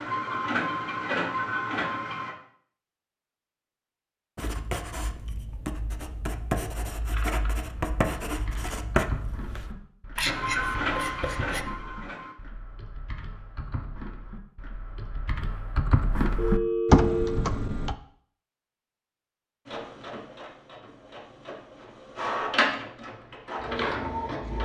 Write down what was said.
(no speech)